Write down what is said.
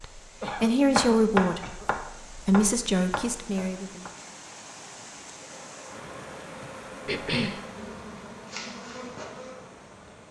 And here is your reward." And Mrs. Joe kissed Mary with